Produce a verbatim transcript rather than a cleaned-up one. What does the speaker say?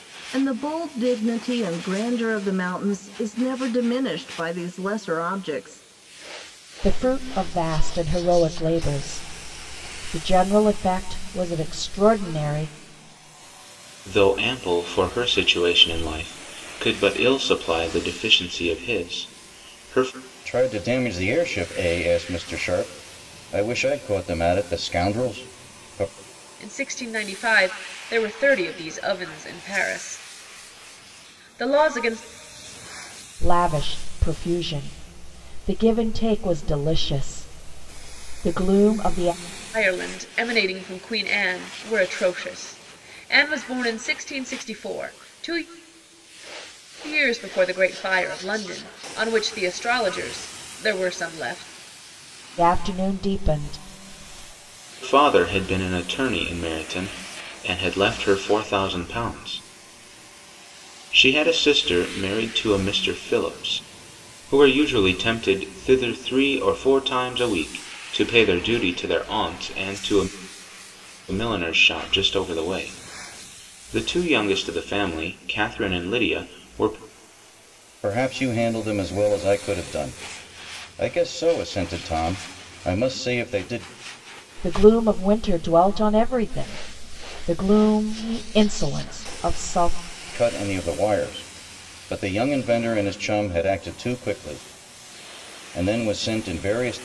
And the bold dignity and grandeur of the mountains is never diminished by these lesser objects. The fruit of vast and heroic labors. The general effect was of extraordinary. Though ample for her situation in life, could but ill supply the deficiency of his. Her tried to damage the airship, eh? Asked Mister Sharp. I wish I'd caught them at it, the scoundrels. Oh. In sixteen ninety-five, there were thirty of these ovens in Paris. The laws against lavish profusion. The give and take was delicious. The gloom of the Ireland emanating from Queen Anne were atrocious. Anne was born in sixteen sixty-four, two years before the Great Fire of London, on which the astrologers, there were some left. The afternoon deepened. Her father had been an attorney in Meryton, and had left her four thousand pounds. She had a sister married to a Mister Phillips, who were usually tempted thither three or four times a week to pay their duty to their aunt and to a milliner's shop just over the way. The two youngest of the family, Catherine and Lydia, were... Perhaps you handled them as well as I could have done. I guess so, assented Tom. I must say if they did... The gloom of winter dwelt on everything. The gloomy insolence of self... cut any of the wires. But the young inventor and his chum had acted too quickly, and then was sent in various